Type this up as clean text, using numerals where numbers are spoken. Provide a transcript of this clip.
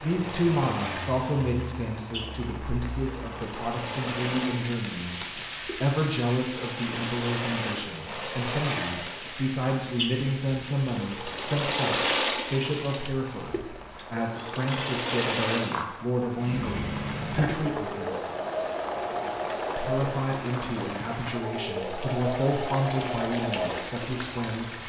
These two monarchs also made advances to the princes of the Protestant League in Germany, ever jealous of the emperor's ambition, and Henry, besides remitting them some money, sent Fox, Bishop of Hereford, as Francis de Barry, Lord of Langley, to treat with them. Terrified into a capitulation, but was so haunted by remorse that his friends